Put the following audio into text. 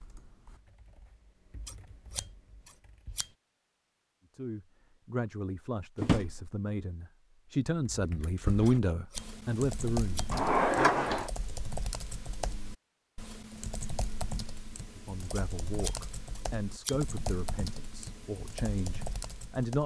Two gradually flushed the face of the maiden. She turned suddenly from the window and left the room. On the gravel walk and scope of the repentance or change, and did not